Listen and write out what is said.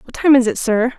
What time is it, sir?